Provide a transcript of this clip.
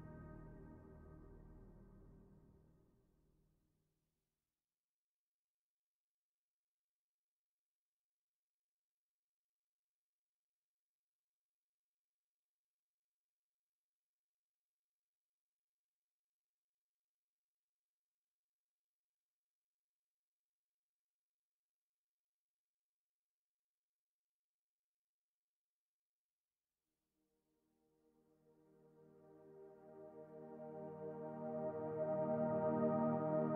(no speech)